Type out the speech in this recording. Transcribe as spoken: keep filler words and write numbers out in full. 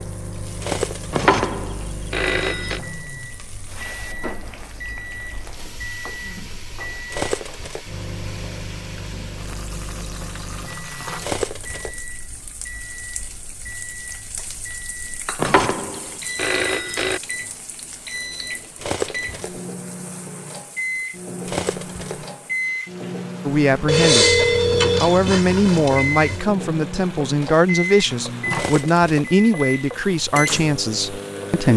We apprehended. However many more might come from the temples and gardens of Ishus would not in any way decrease our chances.